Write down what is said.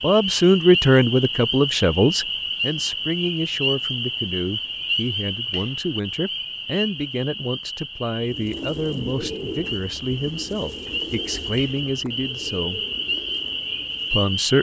Bob soon returned with a couple of shovels, and springing ashore from the canoe, he handed one to Winter, and began at once to ply the other most vigorously himself, exclaiming as he did so, "'Pon